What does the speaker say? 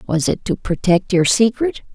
Was it to protect your secret?